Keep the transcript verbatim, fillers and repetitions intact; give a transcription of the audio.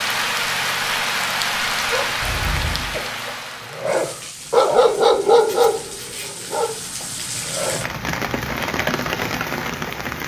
(no speech)